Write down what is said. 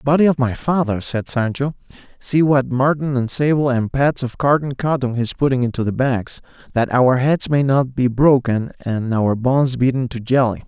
"Body of my father," said Sancho, "see what marten and sable and pads of carton cotton he's putting into the bags, that our heads may not be broken and our bones beaten to jelly."